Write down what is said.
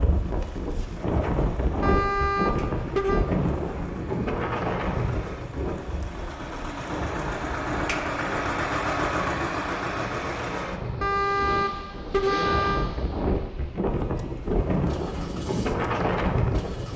(no speech)